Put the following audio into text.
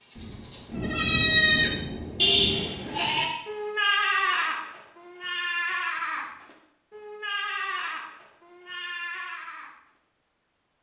(no speech)